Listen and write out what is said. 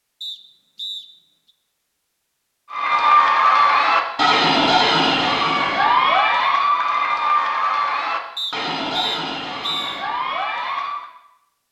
(no speech)